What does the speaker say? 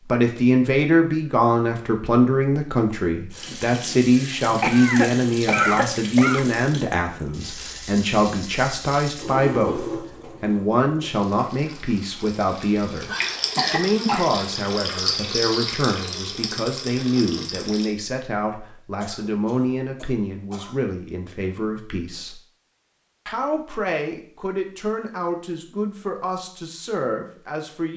But if the invader be gone after plundering the country, that city shall be the enemy of Lacedaemon and Athens, and shall be chastised by both, and one shall not make peace without the other. The main cause, however, of their return was because they knew that when they set out Lacedaemonian opinion was really in favour of peace. How, pray, could it turn out as good for us to serve as for